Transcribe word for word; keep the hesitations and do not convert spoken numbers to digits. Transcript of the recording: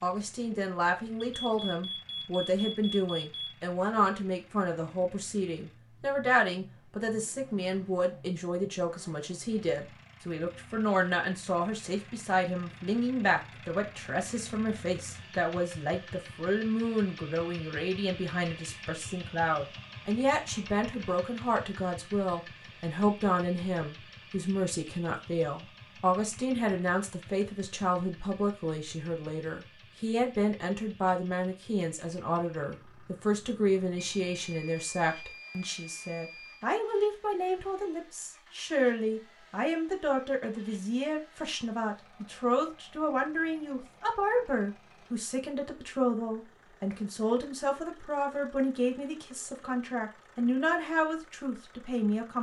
Augustine then laughingly told him what they had been doing, and went on to make fun of the whole proceeding, never doubting but that the sick man would enjoy the joke as much as he did. So he looked for Norna and saw her safe beside him, flinging back the wet tresses from her face that was like the full moon glowing radiant behind a dispersing cloud. And yet she bent her broken heart to God's will, and hoped on in him, whose mercy cannot fail. Augustine had announced the faith of his childhood publicly, she heard later. He had been entered by the Manichaeans as an auditor, the first degree of initiation in their sect, and she said, "I will lift my name to all the lips. Surely, I am the daughter of the Vizier Feshnavat, betrothed to a wandering youth, a barber, who sickened at the betrothal, and consoled himself with a proverb when he gave me the kiss of contract, and knew not how with truth to pay me a compliment."